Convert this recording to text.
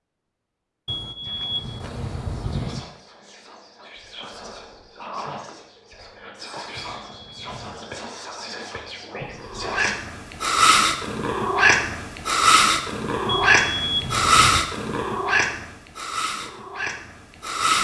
(no speech)